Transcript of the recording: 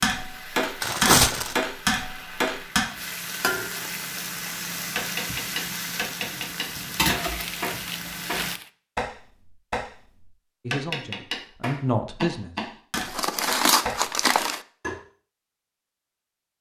It is object and not business.